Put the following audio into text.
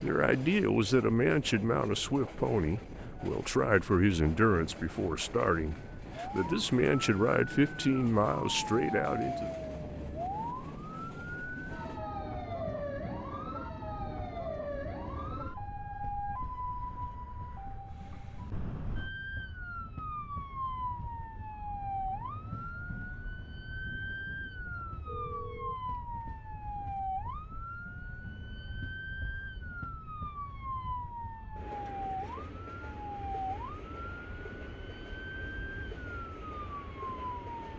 Their idea was that a man should mount a swift pony, well tried for his endurance before starting, that this man should ride 15 miles straight out into